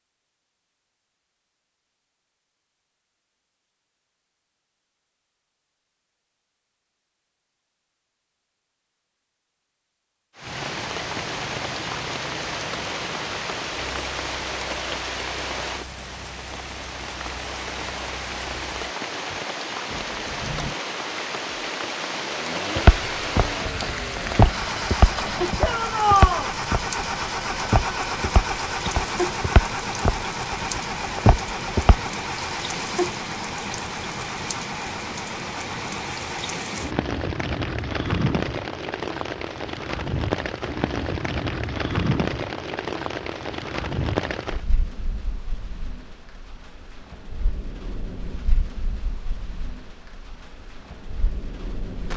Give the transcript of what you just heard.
(no speech)